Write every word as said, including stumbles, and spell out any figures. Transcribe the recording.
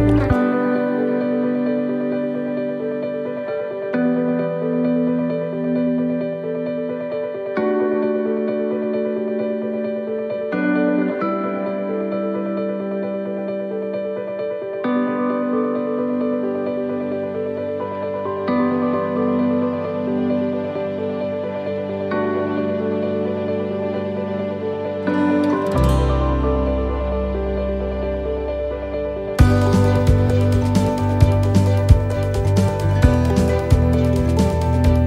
(no speech)